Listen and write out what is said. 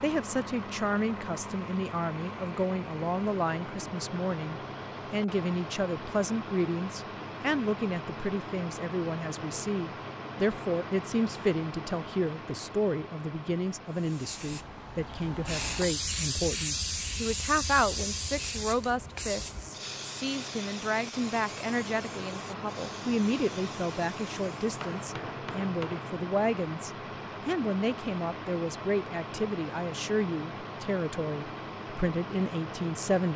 They have such a charming custom in the Army of going along the line Christmas morning and giving each other pleasant greetings and looking at the pretty things everyone has received. Therefore, it seems fitting to tell here the story of the beginnings of an industry that came to have great importance. He was half out when 6 robust fists seized him and dragged him back energetically into the hovel. We immediately fell back a short distance and waited for the wagons. And when they came up, there was great activity, I assure you. Territory, printed in 1870.